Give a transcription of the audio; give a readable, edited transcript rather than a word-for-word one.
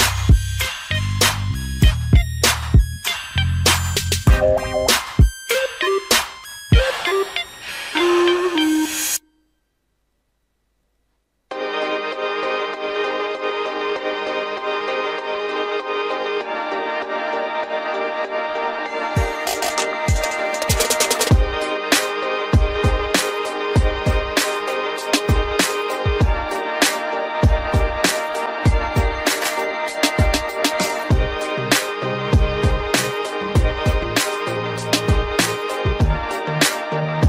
(no speech)